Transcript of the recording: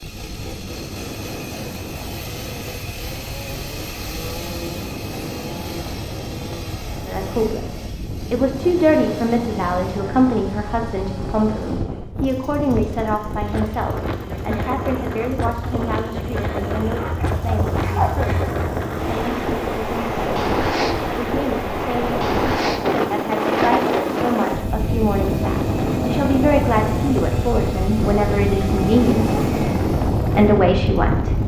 It was too dirty for Mrs. Allen to accompany her husband to the pump room. He accordingly set off by himself, and Catherine had barely watched him down the street when the notice saying that he was hurt. That had surprised her so much a few mornings back. "I shall be very glad to see you at Fullerton, whenever it is convenient." And away she went.